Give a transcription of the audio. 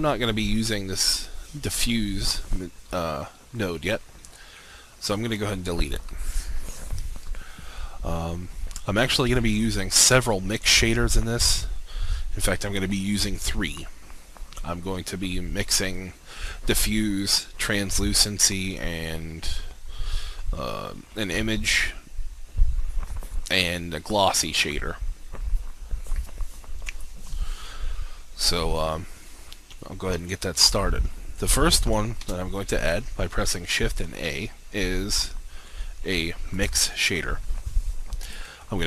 I'm not going to be using this diffuse node yet, so I'm going to go ahead and delete it. I'm actually going to be using several mix shaders in this. In fact, I'm going to be using 3. I'm going to be mixing diffuse, translucency, and an image, and a glossy shader. So I'll go ahead and get that started. The first one that I'm going to add by pressing Shift and A is a mix shader.